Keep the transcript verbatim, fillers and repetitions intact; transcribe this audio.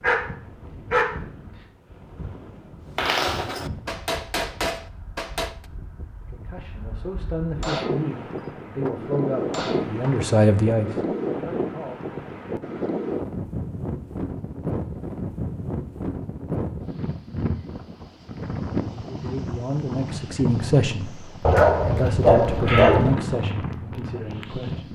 Concussion will so stun the fish they will float up to the underside of the ice. Beyond the next succeeding session, and thus attempt to prevent the next session, considering the questions.